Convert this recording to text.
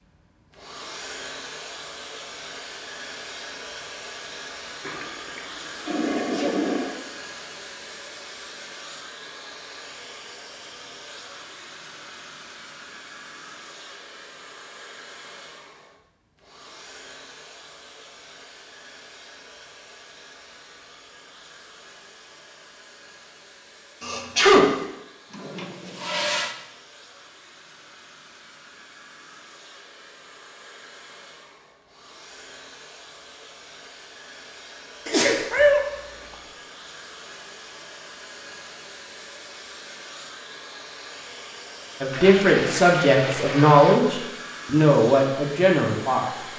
True. Of different subjects of knowledge? No, what a general part.